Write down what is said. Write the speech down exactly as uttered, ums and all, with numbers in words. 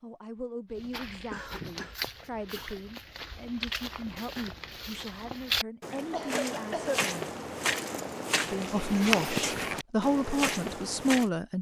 Oh, I will obey you exactly, cried the queen. And if you can help me, you shall have in return anything you ask for. Being often washed, the whole apartment was smaller and